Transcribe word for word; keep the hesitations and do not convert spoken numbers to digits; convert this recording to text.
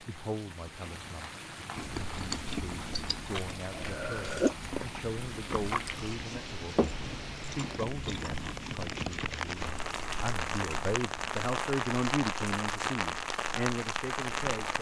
Behold my talisman, drawing out the curve and showing the gold through the network. Speak boldly then, cried she, and he obeyed. The house surgeon on duty came in to see me, and with a shake of his head